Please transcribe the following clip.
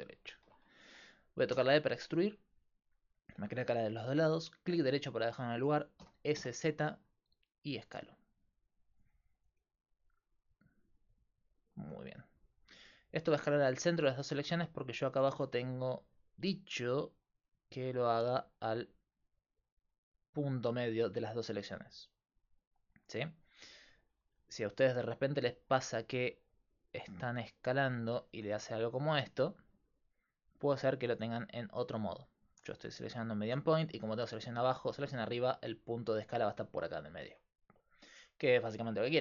derecho. Voy a tocar la E para extruir. Me crea cara de los dos lados. Clic derecho para dejar en el lugar. SZ y escalo. Muy bien. Esto va a escalar al centro de las dos selecciones porque yo acá abajo tengo dicho que lo haga al punto medio de las dos selecciones. ¿Sí? Si a ustedes de repente les pasa que están escalando y le hace algo como esto, puede ser que lo tengan en otro modo. Yo estoy seleccionando median point y como tengo selección abajo, selección arriba, el punto de escala va a estar por acá en el medio. Que es básicamente lo que quiero.